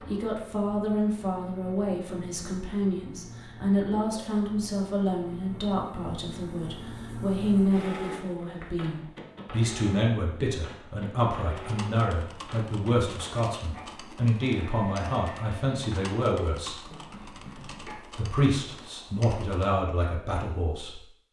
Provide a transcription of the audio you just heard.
He got farther and farther away from his companions, and at last found himself alone in a dark part of the wood, where he never before had been. These two men were bitter and upright and narrow, like the worst of Scotsmen, and indeed, upon my heart, I fancy they were worse. The priest snorted aloud like a battle horse.